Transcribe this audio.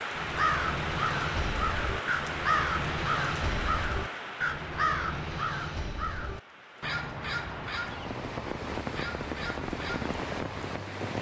(no speech)